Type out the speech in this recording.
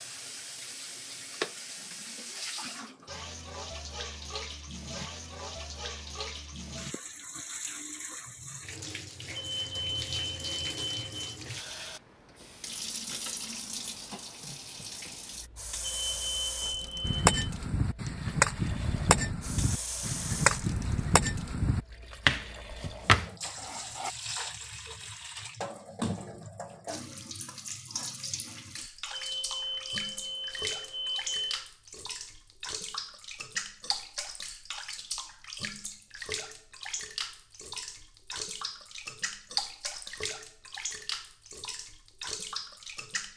(no speech)